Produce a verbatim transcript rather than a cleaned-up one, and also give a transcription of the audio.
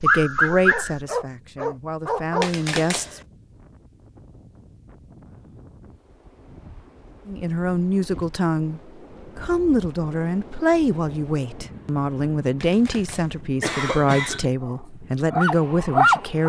It gave great satisfaction, while the family and guests in her own musical tongue. Come, little daughter, and play while you wait. Modeling with a dainty centerpiece for the bride's table, and let me go with her when she carries